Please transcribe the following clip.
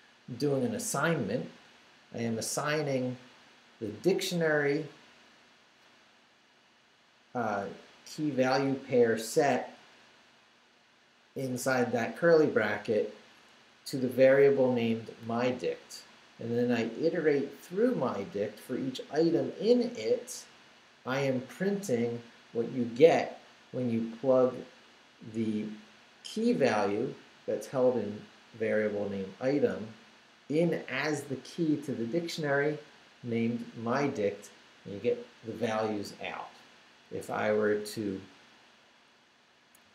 doing an assignment. I am assigning the dictionary key value pair set inside that curly bracket to the variable named myDict. And then I iterate through myDict. For each item in it, I am printing what you get when you plug the key value that's held in variable named item in as the key to the dictionary named myDict, and you get the values out. If I were to